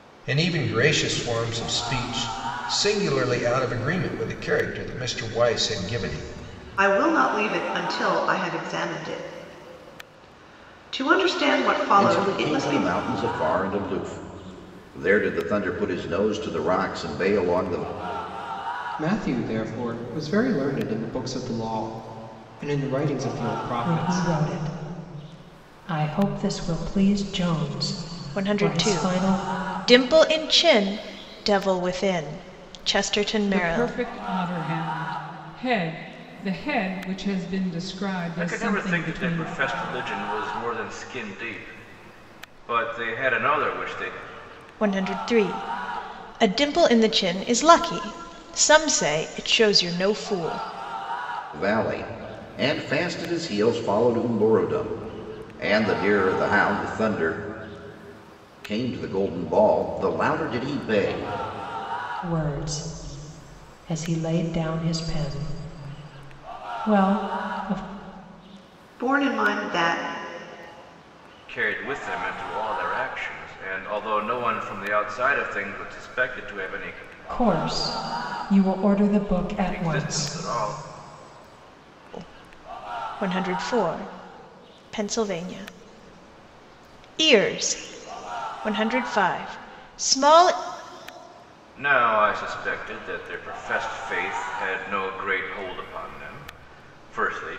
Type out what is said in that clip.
and even gracious forms of speech, singularly out of agreement with the character that Mr. Weiss had given him. I will not leave it until I have examined it. To understand what followed, it must be mountains afar and aloof. There did the thunder put his nose to the rocks and bay along them. Matthew, therefore, was very learned in the books of the law, and in the writings of the old prophets. Who wrote it? I hope this will please Jones. 102. Dimple in chin, devil within. Chesterton, Maryland. The perfect otter hand. Head. The head, which has been described as something between... I could never think that their professed religion was more than skin deep. But they had another which they... 103. A dimple in the chin is lucky. Some say it shows you're no fool. Valley. And fast at his heels followed Umborodom. And the nearer the hound, the thunder, came to the golden ball, the louder did he bay. Words. As he laid down his pen. Well, borne in mind that carried with them into all their actions, and although no one from the outside of things would suspect it to have any course, you will order the book at once. At all. 104. Pennsylvania. Ears. 105. Small. Now I suspected that their professed faith had no great hold upon them. Firstly,